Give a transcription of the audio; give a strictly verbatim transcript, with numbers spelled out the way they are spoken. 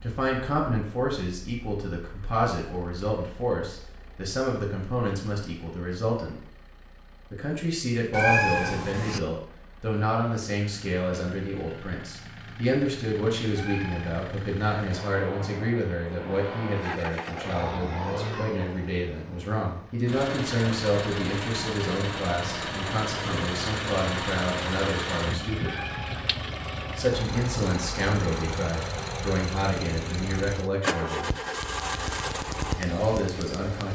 To find component forces equal to the composite or resultant force, the sum of the components must equal the resultant. The country seat at Bald Hills had been rebuilt, though not on the same scale as under the old prince. He understood what she was weeping about, but could not in his heart at once agree with her that what he had regarded from childhood, and was quite an everyday event, was wrong. He did not concern himself with the interests of his own class, and consequently some thought him proud and others thought him stupid. "Such an insolent scoundrel!" they cried, growing hot again at the mere recollection of it. And all this was unconscious